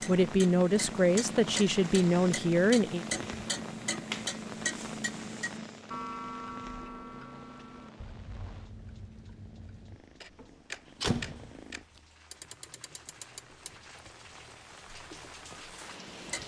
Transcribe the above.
Would it be no disgrace that she should be known here in